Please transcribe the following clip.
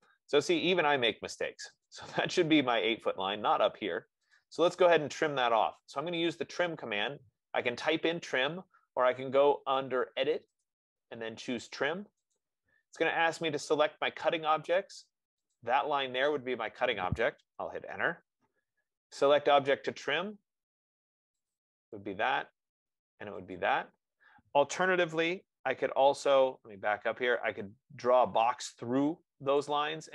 So see, even I make mistakes. So that should be my 8-foot line, not up here. So let's go ahead and trim that off. So I'm going to use the trim command. I can type in trim, or I can go under edit and then choose trim. It's going to ask me to select my cutting objects. That line there would be my cutting object. I'll hit enter. Select object to trim. It would be that, and it would be that. Alternatively, I could also, let me back up here, I could draw a box through those lines